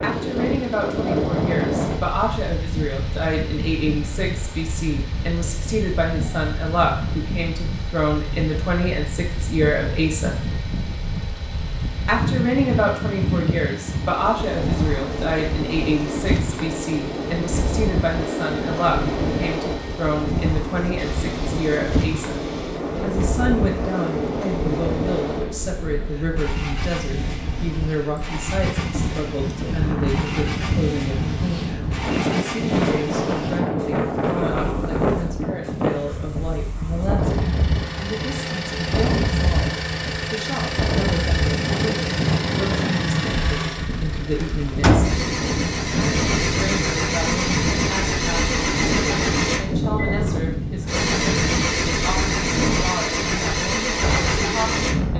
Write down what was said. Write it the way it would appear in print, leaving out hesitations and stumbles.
After reigning about 24 years, Baasha of Israel died in 886 BC and was succeeded by his son Elah, who came to the throne in the 26th year of Asa. After reigning about 24 years, Baasha of Israel died in 886 BC and was succeeded by his son Elah, who came to the throne in the 26th year of Asa. As the sun went down behind the low hills which separate the river from the desert, even their rocky sides struggled to emulate the rich clothing of the plain, its receding rays were gradually thrown off like a transparent veil of light from a landscape. In the distance a building saw the shop of Merodach the jeweler rose indistinctly into the evening mist. After his reign, the Babylonians passed past the city, and Shalmaneser, his own king, was offered to the gods in that wonderful house of Hathor